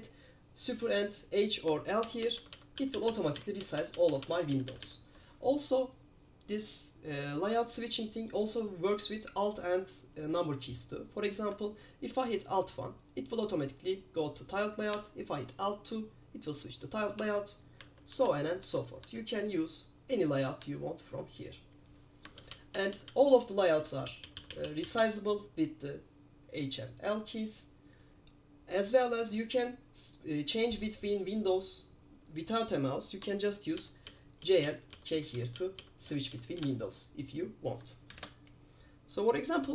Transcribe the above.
superend H or L here, it will automatically resize all of my windows. Also, this layout switching thing also works with Alt and number keys too. For example, if I hit Alt 1, it will automatically go to tiled layout. If I hit Alt 2, it will switch to tiled layout, so on and so forth. You can use any layout you want from here. And all of the layouts are resizable with the H and L keys, as well as you can change between windows without a mouse. You can just use J and K here to switch between windows if you want. So for example,